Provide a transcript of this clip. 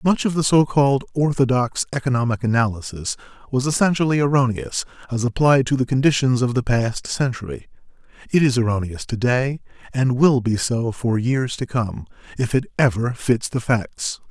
Much of the so-called orthodox economic analysis was essentially erroneous as applied to the conditions of the past century. It is erroneous today and will be so for years to come if it ever fits the facts.